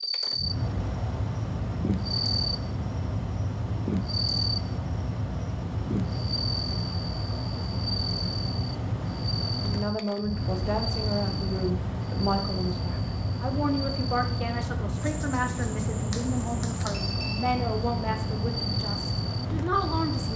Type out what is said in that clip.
Another moment was dancing around the room, but Michael was back. I warn you, if you bark again, I shall go straight for Master and Mrs. and bring them home in a party. Men or won't Master with them just. It is not alarmed to see